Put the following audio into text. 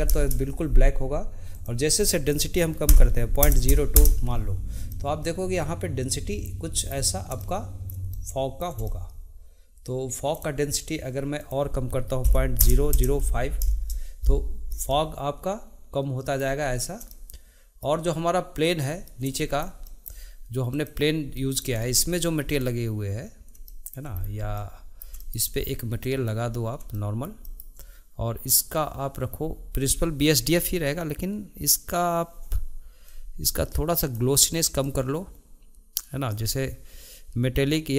तो बिल्कुल ब्लैक होगा। और जैसे से डेंसिटी हम कम करते हैं 0.02 मान लो, तो आप देखोगे यहाँ पे डेंसिटी कुछ ऐसा आपका फॉग का होगा। तो फॉग का डेंसिटी अगर मैं और कम करता हूँ 0.005, तो फॉग आपका कम होता जाएगा ऐसा। और जो हमारा प्लेन है नीचे का, जो हमने प्लेन यूज़ किया है, इसमें जो मटेरियल लगे हुए हैं है ना, या इस पर एक मटेरियल लगा दो आप नॉर्मल, और इसका आप रखो प्रिंसिपल BSDF ही रहेगा, लेकिन इसका थोड़ा सा ग्लोसीनेस कम कर लो है ना, जैसे मेटेलिक